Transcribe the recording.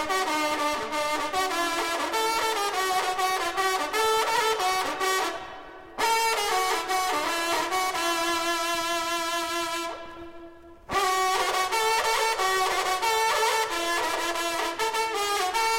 (no speech)